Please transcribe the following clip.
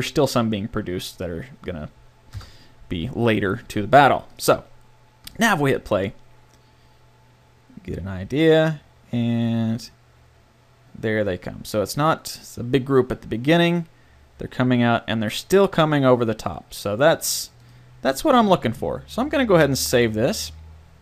still some being produced that are going to be later to the battle. So now if we hit play, get an idea, and there they come. So it's a big group at the beginning. They're coming out, and they're still coming over the top. So that's what I'm looking for. So I'm going to go ahead and save this.